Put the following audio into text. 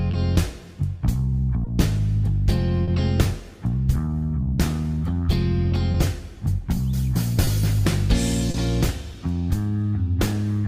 (no speech)